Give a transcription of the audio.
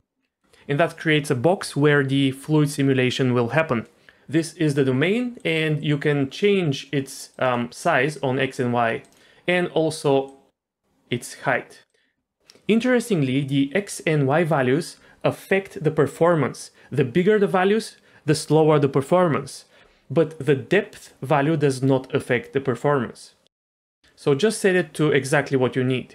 And that creates a box where the fluid simulation will happen. This is the domain, and you can change its size on X and Y, and also its height. Interestingly, the X and Y values affect the performance. The bigger the values, the slower the performance. But the depth value does not affect the performance. So just set it to exactly what you need.